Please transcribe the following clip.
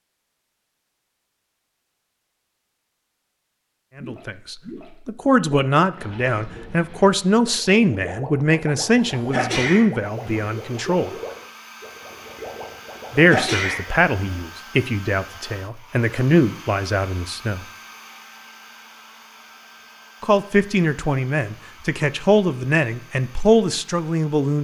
Handle things. The cords would not come down, and of course no sane man would make an ascension with his balloon valve beyond control. There, sir, is the paddle he used, if you doubt the tale, and the canoe lies out in the snow. Called 15 or 20 men to catch hold of the netting and pull the struggling balloon